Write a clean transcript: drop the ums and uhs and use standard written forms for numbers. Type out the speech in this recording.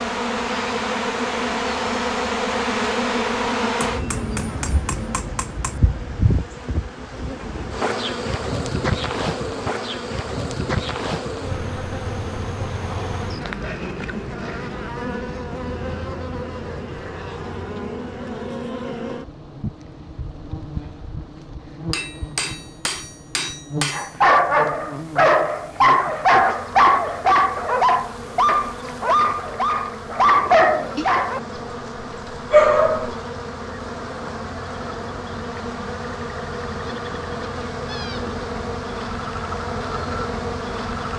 (no speech)